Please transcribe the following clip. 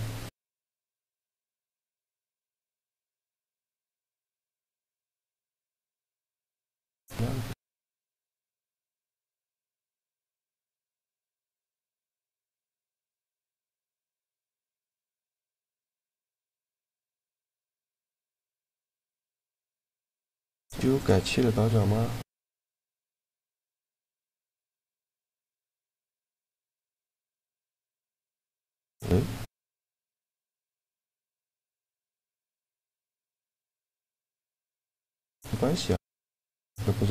有改期的导奖吗？没关系啊，这不是。